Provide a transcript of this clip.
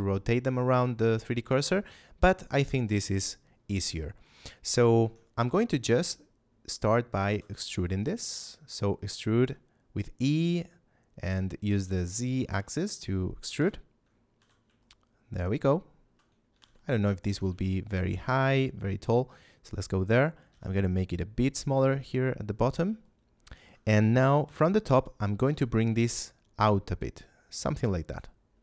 rotate them around the 3D cursor, but I think this is easier. So I'm going to just start by extruding this. So extrude with E and use the Z axis to extrude. There we go. I don't know if this will be very high, very tall. So let's go there. I'm going to make it a bit smaller here at the bottom. And now from the top, I'm going to bring this out a bit, something like that.